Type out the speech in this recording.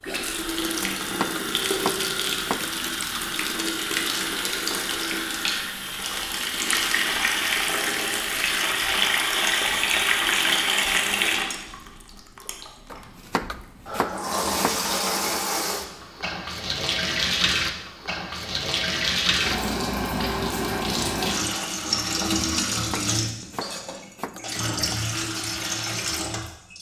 (no speech)